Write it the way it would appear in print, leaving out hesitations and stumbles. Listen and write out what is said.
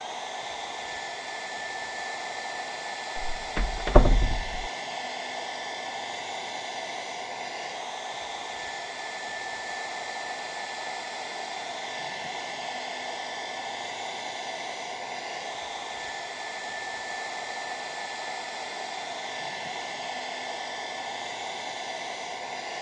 (no speech)